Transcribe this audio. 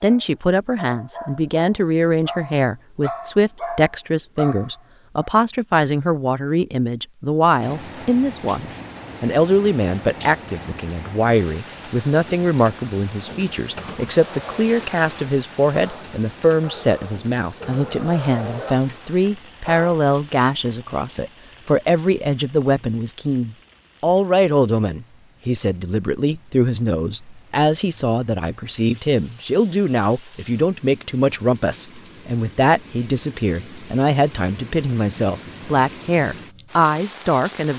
Then she put up her hands and began to rearrange her hair with swift, dexterous fingers, apostrophizing her watery image the while in this one. An elderly man, but active-looking and wiry, with nothing remarkable in his features, except the clear cast of his forehead and the firm set of his mouth. I looked at my hand and found 3 parallel gashes across it, for every edge of the weapon was keen. "All right, old 'oman," he said deliberately through his nose, as he saw that I perceived him. "She'll do now, if you don't make too much rumpus." And with that he disappeared, and I had time to pity myself. Black hair, eyes dark and of